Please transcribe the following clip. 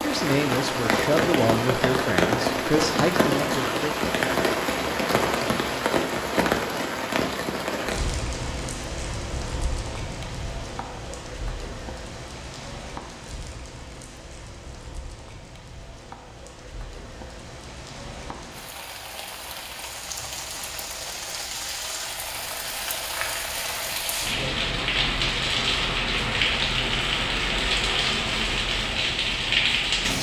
Peter's and Amos were shoved along with their friends. Chris hiked them up to the picnic.